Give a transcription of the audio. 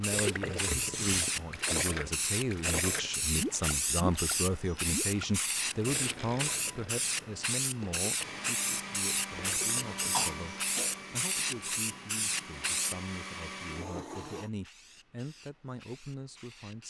melody as a history, or if you will, as a tale in which, amid some examples worthy of imitation, there will be found, perhaps, as many more which appear as not to follow. I hope it will prove useful to some without being hurtful to any, and that my openness will find